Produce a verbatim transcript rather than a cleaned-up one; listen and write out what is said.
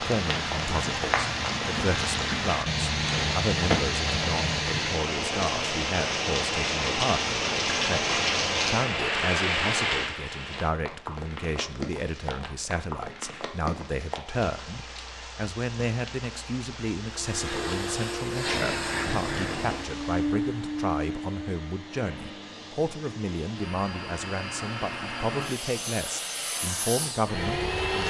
forming on puzzle balls, advertisement plants, other members of the non-editorial staff who had, of course, taken no part in the effect, found it as impossible to get into direct communication with the editor and his satellites now that they had returned, as when they had been excusably inaccessible in Central Asia, partly captured by brigand tribe on homeward journey. Quarter of million demanded as ransom, but would probably take less. Inform government